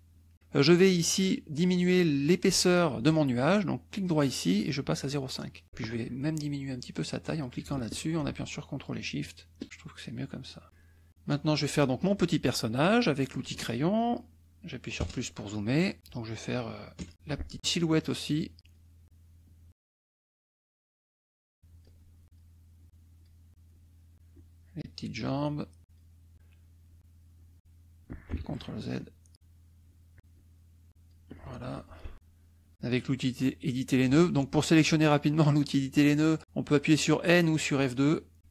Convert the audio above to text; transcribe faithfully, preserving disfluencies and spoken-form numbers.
Je vais ici diminuer l'épaisseur de mon nuage, donc clic droit ici, et je passe à zéro virgule cinq. Puis je vais même diminuer un petit peu sa taille en cliquant là-dessus, en appuyant sur contrôle et shift. Je trouve que c'est mieux comme ça. Maintenant je vais faire donc mon petit personnage avec l'outil crayon. J'appuie sur plus pour zoomer. Donc je vais faire euh, la petite silhouette aussi. Les petites jambes. contrôle Z. Voilà. Avec l'outil éditer les nœuds. Donc pour sélectionner rapidement l'outil éditer les nœuds, on peut appuyer sur N ou sur F deux.